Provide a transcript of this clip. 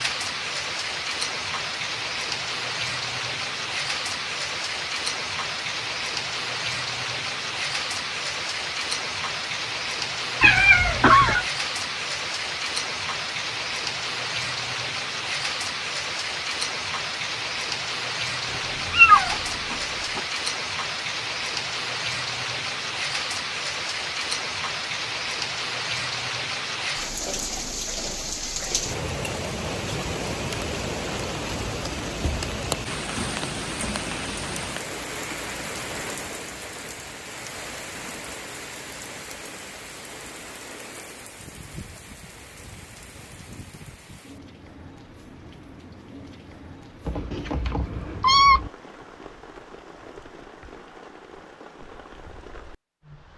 (no speech)